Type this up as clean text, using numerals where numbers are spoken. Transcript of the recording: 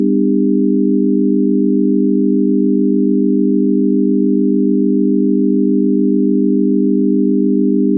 (no speech)